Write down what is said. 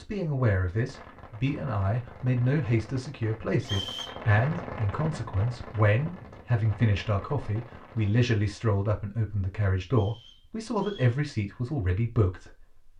Being aware of this, B and I made no haste to secure places, and, in consequence, when, having finished our coffee, we leisurely strolled up and opened the carriage door, we saw that every seat was already booked.